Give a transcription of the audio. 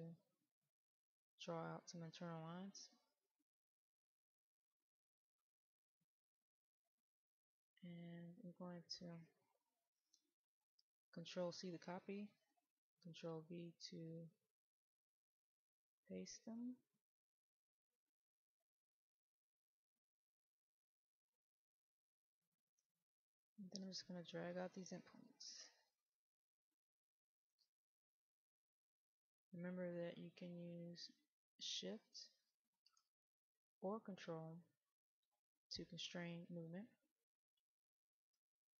draw out some internal lines. And I'm going to Control C to copy, Control V to paste them. And then I'm just going to drag out these endpoints. Remember that you can use Shift or Control to constrain movement.